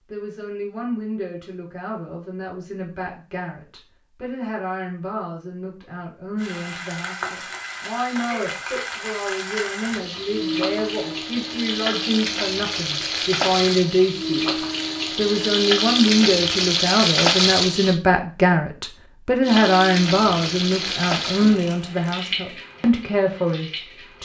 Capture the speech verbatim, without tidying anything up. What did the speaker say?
There was only one window to look out of, and that was in a back garret, but it had iron bars and looked out only into the house. I know a six-year-old gentleman has lived there what would give you lodgings for nothing, if I introduced you. There was only one window to look out of, and that was in a back garret, but it had iron bars and looked out only onto the housetop. Carefully